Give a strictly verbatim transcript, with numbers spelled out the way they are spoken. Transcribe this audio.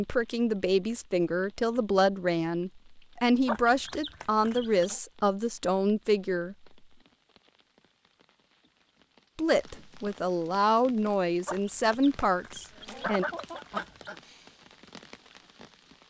pricking the baby's finger till the blood ran, and he brushed it on the wrists of the stone figure. Split with a loud noise in seven parts, and